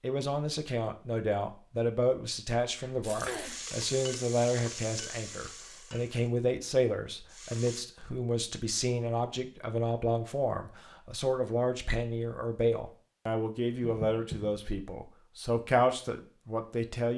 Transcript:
It was on this account, no doubt, that a boat was detached from the bark as soon as the latter had cast anchor, and it came with 8 sailors, amidst whom was to be seen an object of an oblong form, a sort of large pannier or bale. I will give you a letter to those people, so couched that what they tell